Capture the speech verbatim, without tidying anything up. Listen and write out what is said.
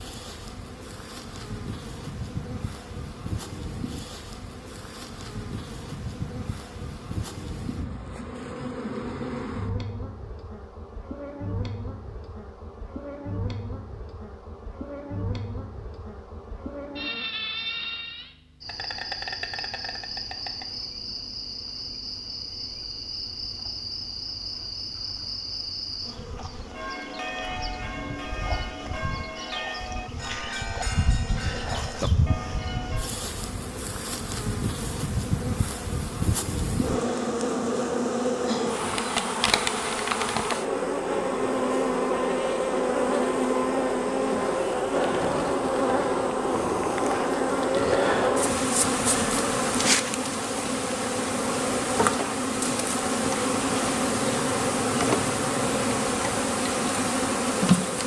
(no speech)